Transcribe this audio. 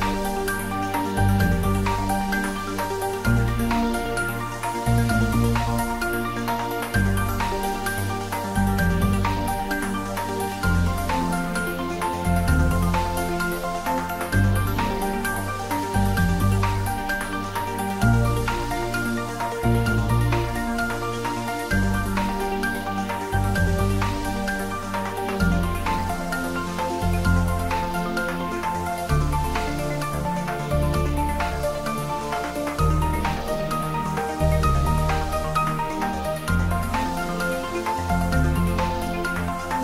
(no speech)